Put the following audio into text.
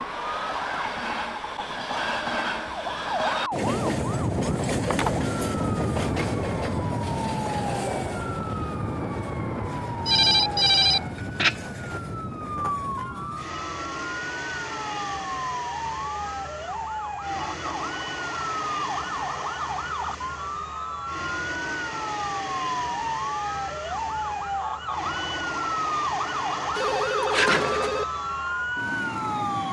(no speech)